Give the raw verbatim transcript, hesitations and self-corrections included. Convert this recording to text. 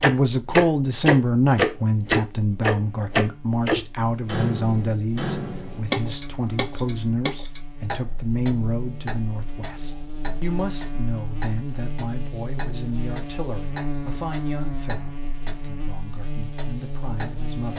It was a cold December night when Captain Baumgarten marched out of Les Andelys with his twenty prisoners and took the main road to the northwest. You must know then that my boy was in the artillery, a fine young fellow, Captain Baumgarten, and the pride of his mother.